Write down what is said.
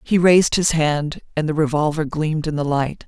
He raised his hand, and the revolver gleamed in the light.